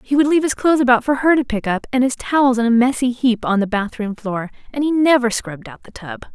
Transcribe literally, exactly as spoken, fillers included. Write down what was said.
He would leave his clothes about for her to pick up and his towels in a messy heap on the bathroom floor, and he never scrubbed out the tub.